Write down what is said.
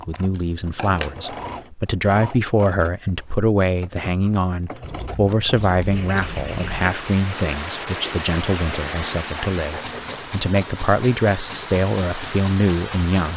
with new leaves and flowers, but to drive before her and to put away the hanging-on, over-surviving raffle of half-green things which the gentle winter has suffered to live, and to make the partly dressed stale earth feel new and young